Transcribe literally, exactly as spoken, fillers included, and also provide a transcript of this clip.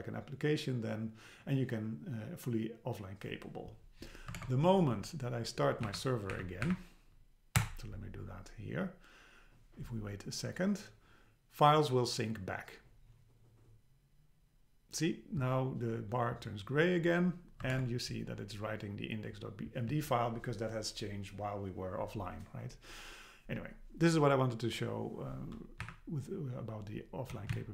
an application then, and you can uh, fully offline capable. The moment that I start my server again, so let me do that here. If we wait a second, files will sync back. See, now the bar turns gray again, and you see that it's writing the index.md file because that has changed while we were offline, right? Anyway, this is what I wanted to show uh, with, uh, about the offline capability.